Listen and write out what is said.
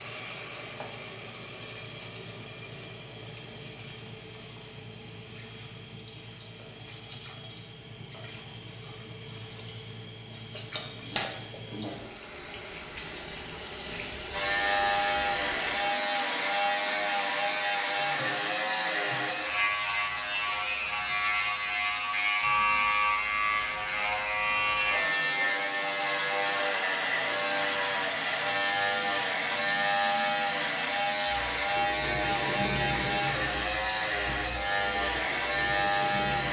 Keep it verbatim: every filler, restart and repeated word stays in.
(no speech)